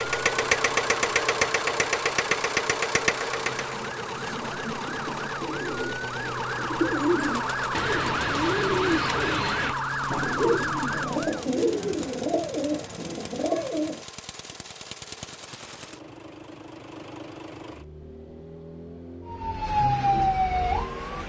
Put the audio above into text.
(no speech)